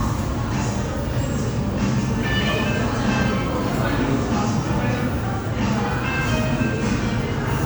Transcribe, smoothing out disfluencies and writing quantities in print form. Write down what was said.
(no speech)